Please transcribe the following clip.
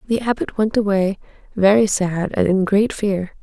The abbot went away, very sad and in great fear.